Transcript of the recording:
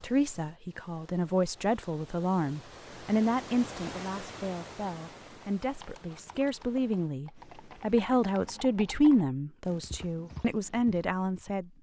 "Teresa," he called, in a voice dreadful with alarm, and in that instant the last veil fell, and desperately, scarce believingly, I beheld how it stood between them, those two. When it was ended, Allan said,